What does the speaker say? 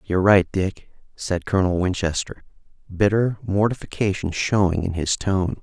"You're right, Dick," said Colonel Winchester, bitter mortification showing in his tone.